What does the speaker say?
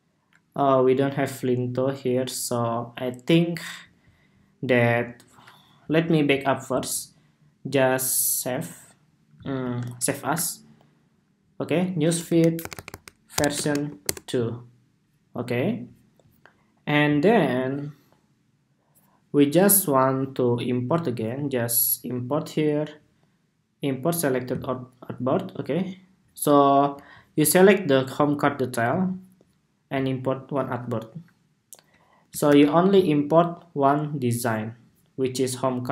We don't have Flinto here, so I think that let me back up first. Just save as. Okay, newsfeed version 2. Okay, and then we just want to import again. Just import here, import selected artboard. Okay, so you select the home card detail and import one artboard. So you only import one design, which is home card.